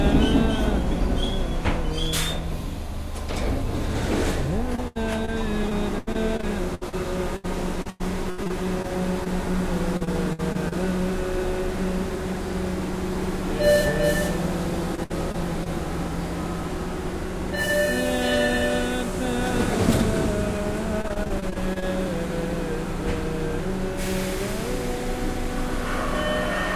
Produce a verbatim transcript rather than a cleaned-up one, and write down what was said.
(no speech)